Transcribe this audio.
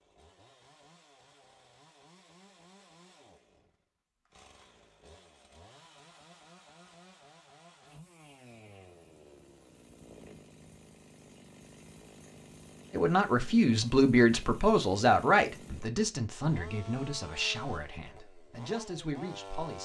It would not refuse Bluebeard's proposals outright. The distant thunder gave notice of a shower at hand, and just as we reached Polly's